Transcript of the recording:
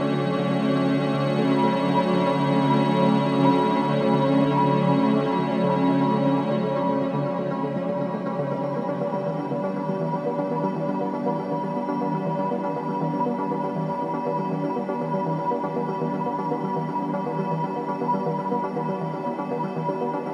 (no speech)